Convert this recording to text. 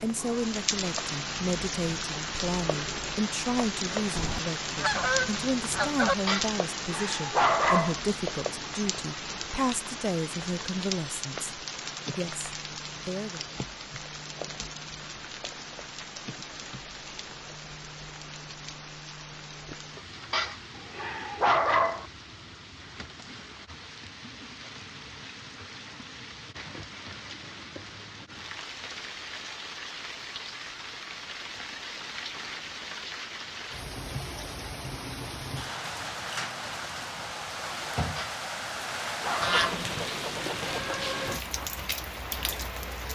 And so in recollecting, meditating, planning, and trying to reason correctly, and to understand her embarrassed position and her difficult duty, passed the days of her convalescence. Yes, there they were.